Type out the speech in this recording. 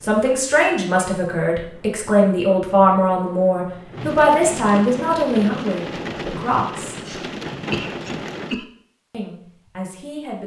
"Something strange must have occurred," exclaimed the old farmer on the moor, who by this time was not only hungry, but cross, as he had been